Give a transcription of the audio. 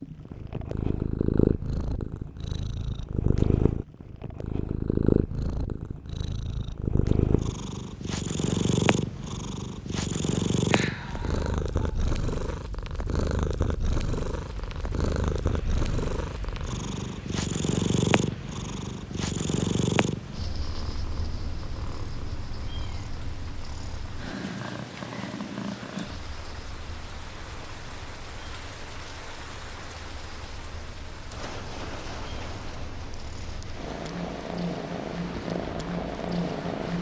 (no speech)